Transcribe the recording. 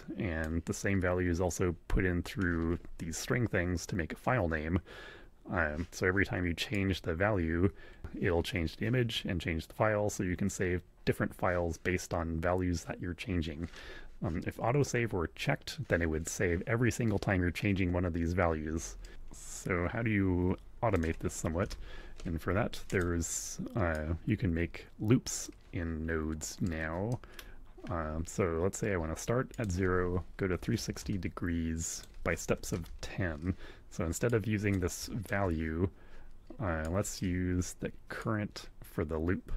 and the same value is also put in through these string things to make a file name. So every time you change the value, it'll change the image and change the file, so you can save different files based on values that you're changing. If autosave were checked, then it would save every single time you're changing one of these values. So how do you automate this somewhat? And for that, there's you can make loops in nodes now. So let's say I want to start at 0, go to 360 degrees by steps of 10. So instead of using this value, let's use the current for the loop.